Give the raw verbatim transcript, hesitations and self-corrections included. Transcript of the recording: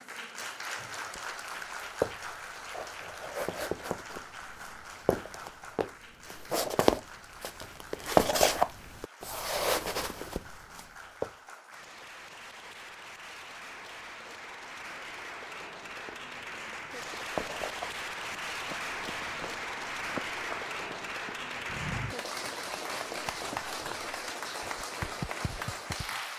(no speech)